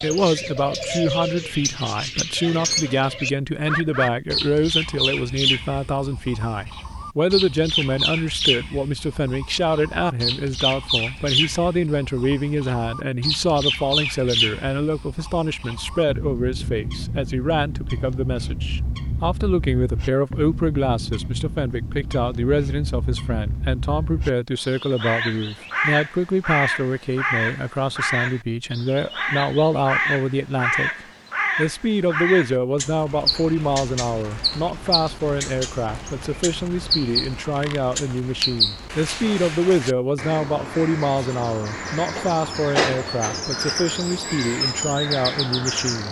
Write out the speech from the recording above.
It was about 200 feet high, but soon after the gas began to enter the bag, it rose until it was nearly 5,000 feet high. Whether the gentleman understood what Mr. Fenwick shouted at him is doubtful, but he saw the inventor waving his hand, and he saw the falling cylinder, and a look of astonishment spread over his face as he ran to pick up the message. After looking with a pair of opera glasses, Mr. Fenwick picked out the residence of his friend, and Tom prepared to circle about the roof. They had quickly passed over Cape May, across the sandy beach, and were now well out over the Atlantic. The speed of the Whizzer was now about 40 miles an hour, not fast for an aircraft, but sufficiently speedy in trying out a new machine. The speed of the Whizzer was now about 40 miles an hour, not fast for an aircraft, but sufficiently speedy in trying out a new machine.